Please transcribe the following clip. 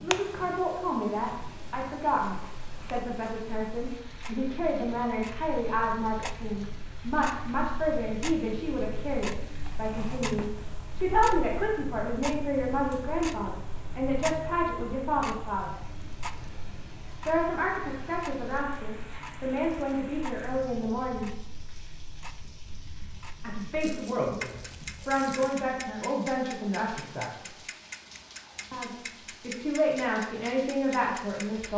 "Mrs. Carr-Boldt told me that. I'd forgotten," said Professor Tennyson, and he carried the matter entirely out of Margaret's hands, much further indeed than she would have carried it, by continuing: "She tells me that Cliftonport was named for your mother's grandfather, and that Judge Paget was your father's father. There are some architect's sketches around here. The man's going to be here early in the morning." "I can face the world, for I'm going back to my old venture from the exercise. It's too late now to see anything of that sort in this